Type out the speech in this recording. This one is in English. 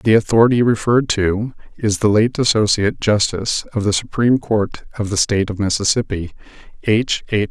The authority referred to is the late Associate Justice of the Supreme Court of the State of Mississippi, H.